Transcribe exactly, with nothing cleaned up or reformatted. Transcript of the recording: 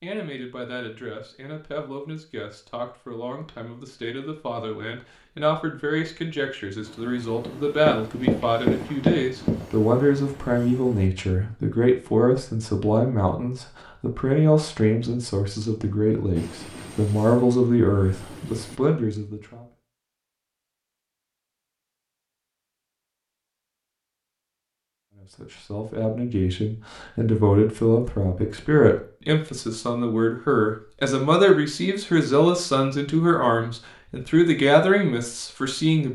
Animated by that address, Anna Pavlovna's guests talked for a long time of the state of the fatherland and offered various conjectures as to the result of the battle to be fought in a few days. The wonders of primeval nature, the great forests and sublime mountains, the perennial streams and sources of the great lakes, the marvels of the earth, the splendors of the tropics. Of such self-abnegation and devoted philanthropic spirit. Emphasis on the word her. As a mother receives her zealous sons into her arms, and through the gathering mists, foreseeing the